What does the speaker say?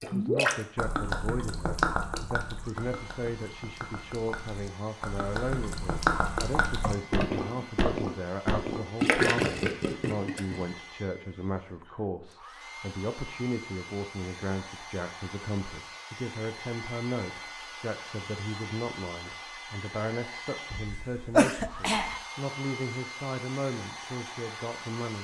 was not a job that avoided her. That it was necessary that she should be short having half an hour alone with him. I don't suppose there would be half a dozen there out of the whole class. Aunt went to church as a matter of course, and the opportunity of walking the grounds with Jack was accomplished. To give her a £10 note, Jack said that he would not mind, and the Baroness stuck to him pertinaciously, not leaving his side a moment till she had got the money.